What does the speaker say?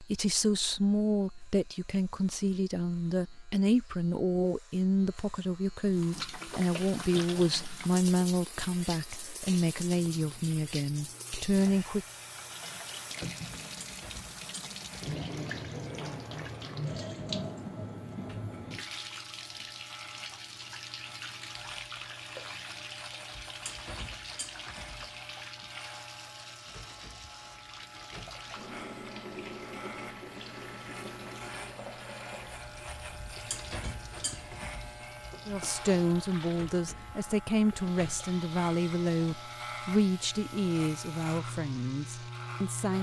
it is so small that you can conceal it under an apron or in the pocket of your coat, and I won't be always my man will come back and make a lady of me again. Turning quick. Stones and boulders, as they came to rest in the valley below, reached the ears of our friends and sang